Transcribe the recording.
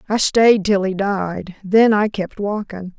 I stayed till he died. Then I kept walking.